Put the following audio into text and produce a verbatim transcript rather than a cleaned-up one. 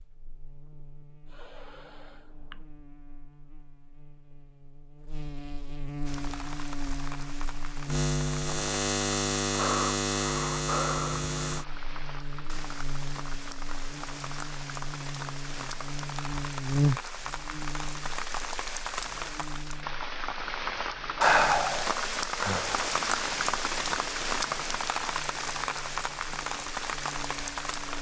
(no speech)